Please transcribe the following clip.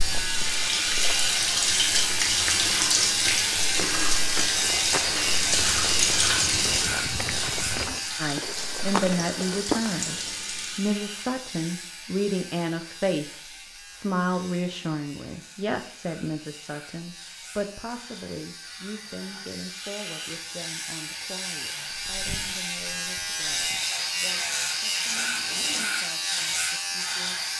In the nightly return, Mrs. Sutton, reading Anna's face, smiled reassuringly. "Yes," said Mrs. Sutton, "but possibly you've been getting forward with them on the quiet." Fighting the mirror with the glass.